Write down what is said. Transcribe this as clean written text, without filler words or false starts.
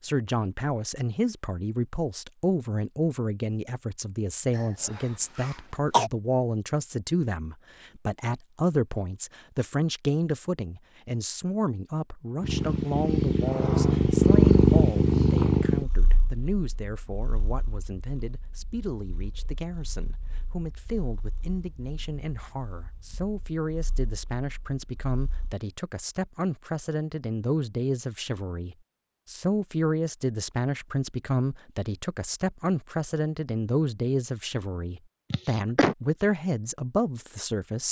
Sir John Powis and his party repulsed over and over again the efforts of the assailants against that part of the wall entrusted to them, but at other points the French gained a footing, and swarming up rushed along the walls, slaying all whom they encountered. The news, therefore, of what was intended speedily reached the garrison, whom it filled with indignation and horror. So furious did the Spanish prince become that he took a step unprecedented in those days of chivalry. So furious did the Spanish prince become that he took a step unprecedented in those days of chivalry. And, with their heads above the surface,